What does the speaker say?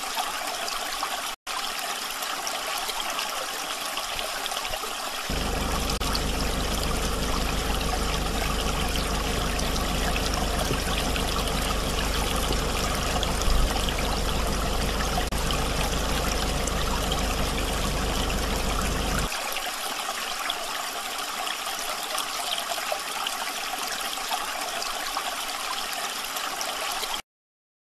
(no speech)